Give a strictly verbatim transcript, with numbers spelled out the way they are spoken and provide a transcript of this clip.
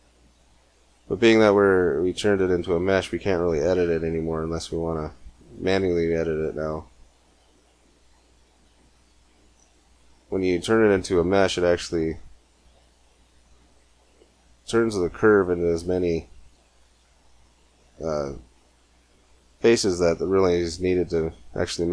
But being that we're we turned it into a mesh, we can't really edit it anymore unless we want to manually edit it now. When you turn it into a mesh, it actually turns the curve into as many uh, faces that really is needed to actually make